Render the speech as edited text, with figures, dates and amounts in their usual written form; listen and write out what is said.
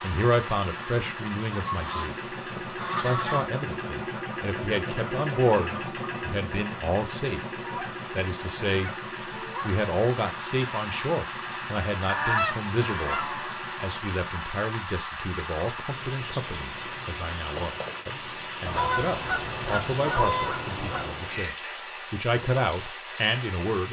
And here I found a fresh renewing of my grief. For I saw evidently that if we had kept on board, we had been all safe. That is to say, we had all got safe on shore, and I had not been so miserable as to be left entirely destitute of all comfort and company as I now was. And wrapped it up, parcel by parcel, in pieces of the sail, which I cut out, and, in a word,